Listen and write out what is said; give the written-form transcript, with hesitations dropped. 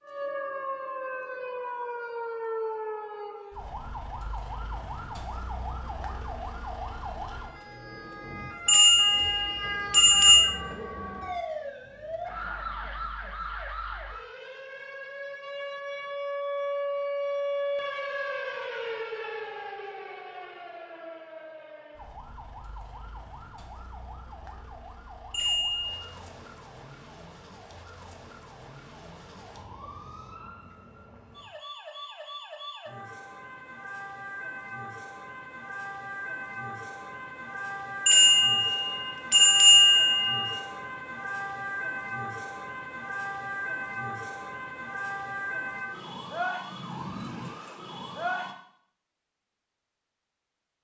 (no speech)